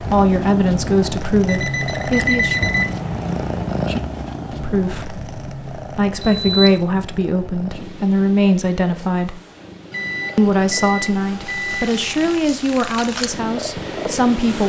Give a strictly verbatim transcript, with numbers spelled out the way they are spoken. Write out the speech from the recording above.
All your evidence goes to prove it. Give me a shrine. Proof. I expect the grave will have to be opened, and the remains identified. What I saw tonight. But as surely as you are out of this house, some people